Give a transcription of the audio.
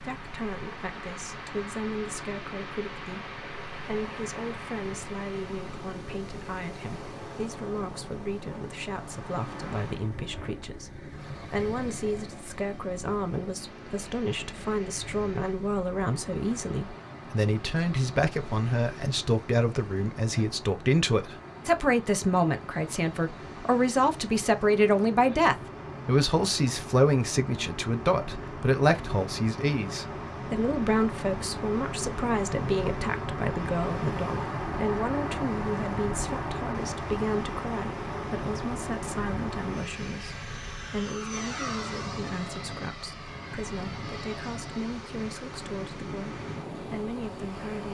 Jack turned at this to examine the Scarecrow critically, and his old friend slyly winked one painted eye at him. These remarks were greeted with shouts of laughter by the impish creatures, and one seized the Scarecrow's arm and was astonished to find the straw man whirl around so easily. Then he turned his back upon her and stalked out of the room as he had stalked into it. "Separate this moment," cried Sanford, "or resolve to be separated only by death." It was Halsey's flowing signature to a dot, but it lacked Halsey's ease. The little brown folks were much surprised at being attacked by the girl and the dog, and one or two who had been slapped hardest began to cry, but Ozma sat silent and motionless, and it was the little wizard who answered Scraps' prisoner that they cast many curious looks towards the boy, and many of them hurried